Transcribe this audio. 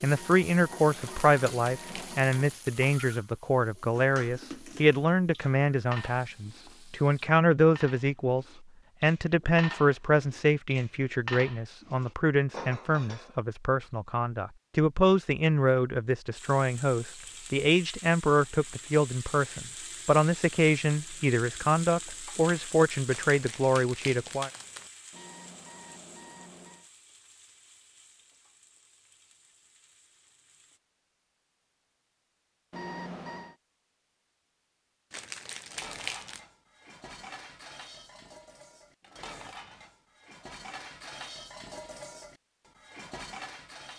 In the free intercourse of private life, and amidst the dangers of the court of Galerius, he had learned to command his own passions, to encounter those of his equals, and to depend for his present safety and future greatness on the prudence and firmness of his personal conduct. To oppose the inroad of this destroying host, the aged emperor took the field in person, but on this occasion either his conduct or his fortune betrayed the glory which he had acquired.